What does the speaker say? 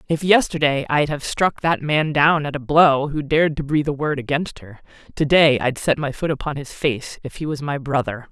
If yesterday I'd have struck that man down at a blow who dared to breathe a word against her, today I'd set my foot upon his face if he was my brother.